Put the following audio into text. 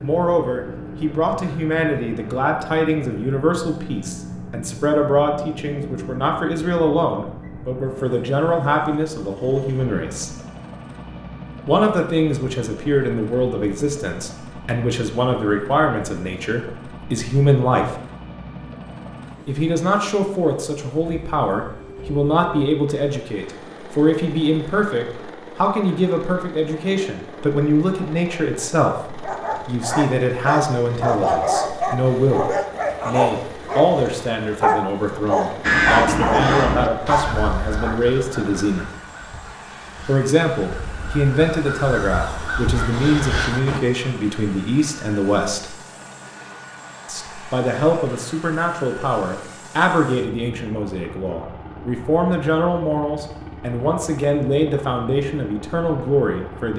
Moreover, he brought to humanity the glad tidings of universal peace, and spread abroad teachings which were not for Israel alone, but were for the general happiness of the whole human race. One of the things which has appeared in the world of existence, and which is one of the requirements of nature, is human life. If he does not show forth such a holy power, he will not be able to educate, for if he be imperfect, how can he give a perfect education? But when you look at nature itself, you see that it has no intelligence, no will. Nay, all their standards have been overthrown, whilst the banner of that oppressed one has been raised to the zenith. For example, he invented the telegraph, which is the means of communication between the East and the West. By the help of a supernatural power, abrogated the ancient Mosaic law, reformed the general morals, and once again laid the foundation of eternal glory for the